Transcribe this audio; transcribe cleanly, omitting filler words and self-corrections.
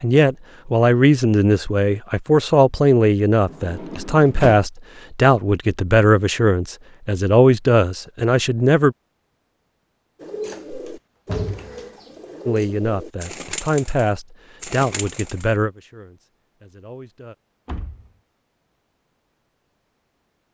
And yet, while I reasoned in this way, I foresaw plainly enough that, as time passed, doubt would get the better of assurance, as it always does, and I should never... enough that, as time passed, doubt would get the better of assurance, as it always does.